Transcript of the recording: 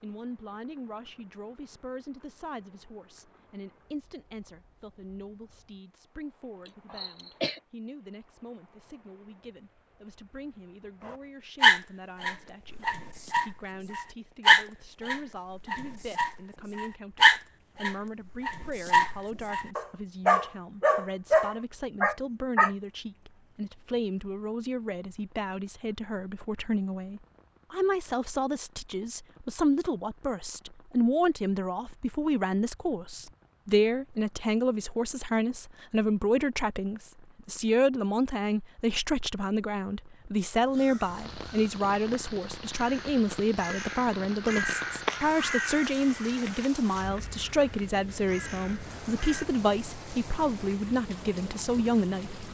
In one blinding rush he drove his spurs into the sides of his horse, and in instant answer felt the noble steed spring forward with a bound. He knew the next moment the signal would be given that was to bring him either glory or shame from that iron statue. He ground his teeth together with stern resolve to do his best in the coming encounter, and murmured a brief prayer in the hollow darkness of his huge helm. The red spot of excitement still burned in either cheek, and it flamed to a rosier red as he bowed his head to her before turning away. I myself saw the stitches was some little what burst, and warned him thereof before we ran this course. There, in a tangle of his horse's harness and of embroidered trappings, the Sieur de la Montaigne lay stretched upon the ground, with his saddle near by, and his riderless horse was trotting aimlessly about at the farther end of the lists. The parrish that Sir James Lee had given to Myles to strike at his adversary's helm was a piece of advice he probably would not have given to so young a knight.